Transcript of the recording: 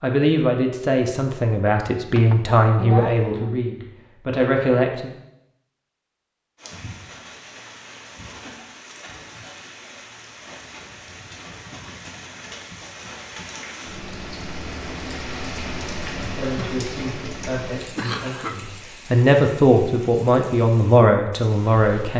I believe I did say something about its being time he were able to read, but I recollect it. I fell into a sleep of perfect contentment, and never thought of what might be on the morrow till the morrow came.